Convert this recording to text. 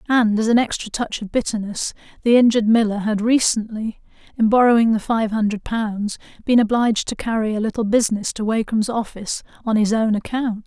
And, as an extra touch of bitterness, the injured miller had recently, in borrowing the £500, been obliged to carry a little business to Wakem's office on his own account.